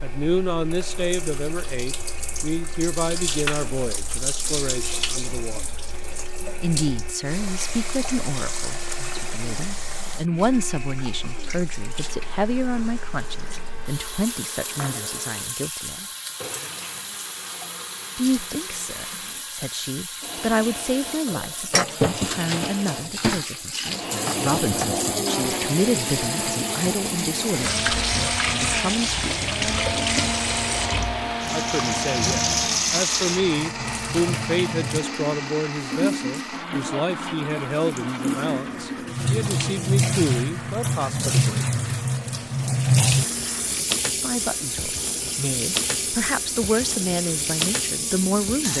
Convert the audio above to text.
At noon on this day of November 8th, we hereby begin our voyage of exploration under the water. Indeed, sir, you speak like an oracle, answered the maiden, and one subordination of perjury would sit heavier on my conscience than 20 such murders as I am guilty of. Do you think, sir, said she, that I would save my life if I went to carry another to perjure himself? Robinson said she was committed thither as an idle and disorderly person, and was coming to me. I couldn't say yet. As for me, whom fate had just brought aboard his vessel, whose life he had held in the balance, he had received me coolly, but hospitably. My buttonhole. Nay, perhaps the worse a man is by nature, the more room there